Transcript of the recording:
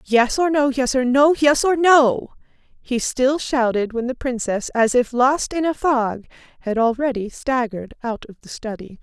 Yes or no, yes or no, yes or no!" he still shouted when the princess, as if lost in a fog, had already staggered out of the study.